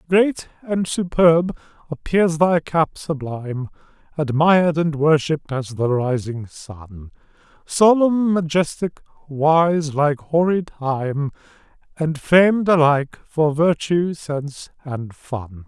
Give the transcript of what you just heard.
Great and superb appears thy cap sublime, admired and worshipped as the rising sun. Solemn, majestic, wise like hoary time, and famed alike for virtue, sense, and fun.